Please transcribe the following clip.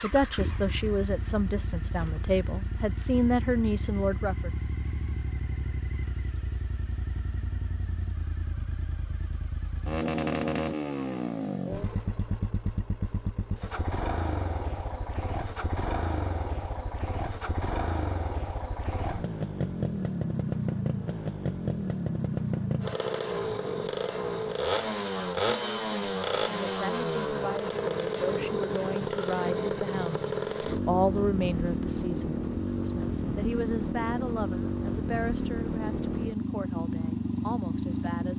The Duchess, though she was at some distance down the table, had seen that her niece and Lord Rufford all the remainder of the season. It was meant that he was as bad a lover as a barrister who has to be in court all day, almost as bad as